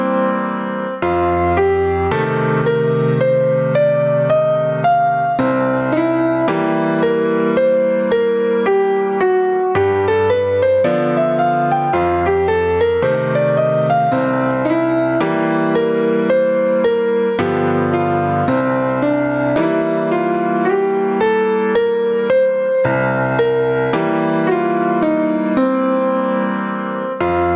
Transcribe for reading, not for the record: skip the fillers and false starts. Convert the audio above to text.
(no speech)